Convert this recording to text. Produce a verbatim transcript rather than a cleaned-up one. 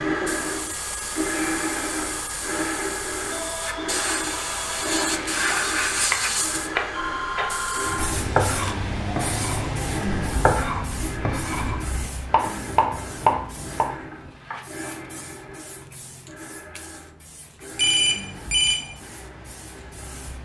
(no speech)